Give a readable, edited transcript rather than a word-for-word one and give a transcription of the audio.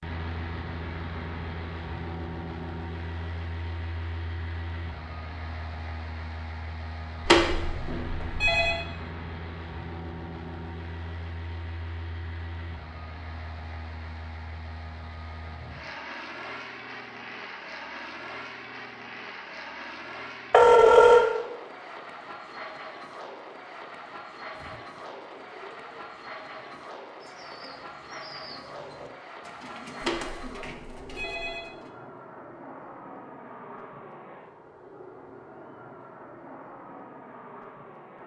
(no speech)